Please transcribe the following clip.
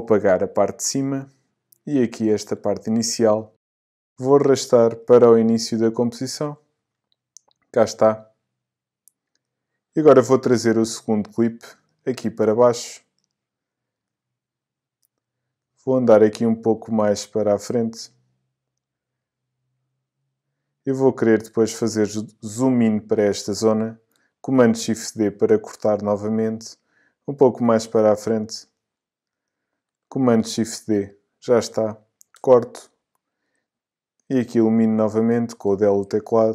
apagar a parte de cima e aqui esta parte inicial. Vou arrastar para o início da composição. Cá está. E agora vou trazer o segundo clipe aqui para baixo. Vou andar aqui um pouco mais para a frente. Eu vou querer depois fazer zoom in para esta zona. Comando Shift D para cortar novamente. Um pouco mais para a frente. Comando Shift D. Já está. Corto. E aqui ilumino novamente com o Del do teclado.